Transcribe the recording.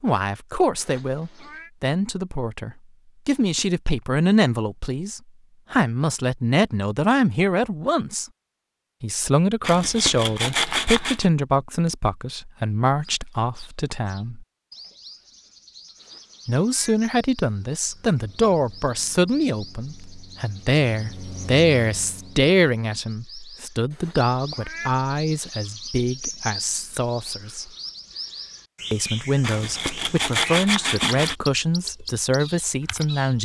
Why, of course they will. Then to the porter. Give me a sheet of paper and an envelope, please. I must let Ned know that I am here at once. He slung it across his shoulder, put the tinderbox in his pocket, and marched off to town. No sooner had he done this than the door burst suddenly open, and there, staring at him, stood the dog with eyes as big as saucers. Basement windows, which were furnished with red cushions to serve as seats and lounges.